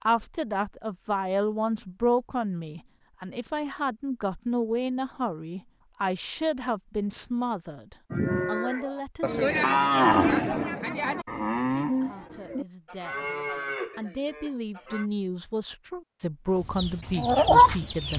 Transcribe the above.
After that, a vial once broke on me, and if I hadn't gotten away in a hurry, I should have been smothered. And when the letter Carter is dead, and they believed the news was true. They broke on the beach and defeated them.